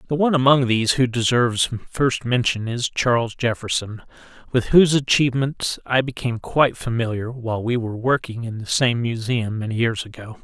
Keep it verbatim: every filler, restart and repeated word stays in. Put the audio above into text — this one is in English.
The one among these who deserves first mention is Charles Jefferson, with whose achievements I became quite familiar while we were working in the same museum many years ago.